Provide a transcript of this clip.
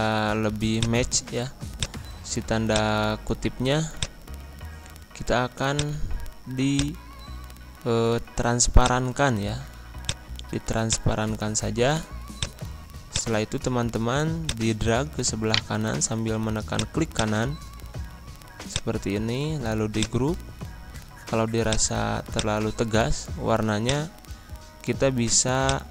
lebih match ya si tanda kutipnya, kita akan transparankan ya, ditransparankan saja. Setelah itu teman-teman di drag ke sebelah kanan sambil menekan klik kanan seperti ini, lalu di grup. Kalau dirasa terlalu tegas warnanya, kita bisa